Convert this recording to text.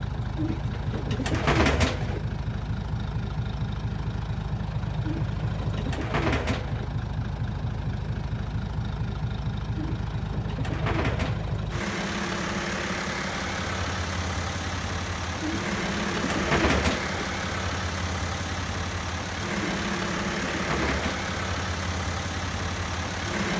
(no speech)